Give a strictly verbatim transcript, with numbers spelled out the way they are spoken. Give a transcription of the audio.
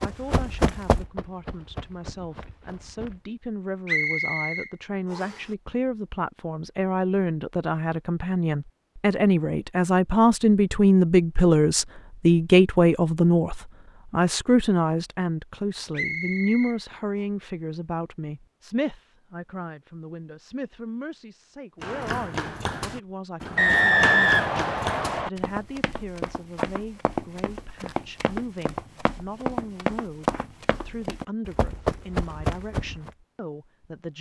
I thought I should have the compartment to myself, and so deep in reverie was I that the train was actually clear of the platforms ere I learned that I had a companion. At any rate, as I passed in between the big pillars, the gateway of the north, I scrutinized, and closely, the numerous hurrying figures about me. "Smith!" I cried from the window. "Smith, for mercy's sake, where are you?" What it was I could not remember, but it had the appearance of a vague grey patch moving, not along the road, but through the undergrowth in my direction. So that the